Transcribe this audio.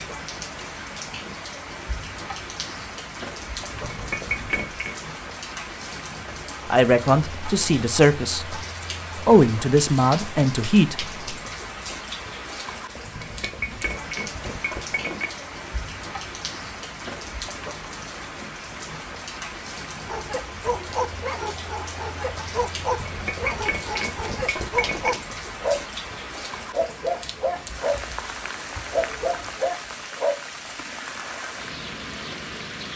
I reckoned to see the circus, owing to this mud and to heat.